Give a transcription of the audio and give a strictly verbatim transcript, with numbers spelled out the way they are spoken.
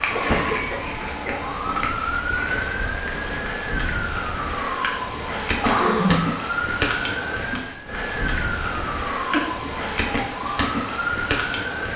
(no speech)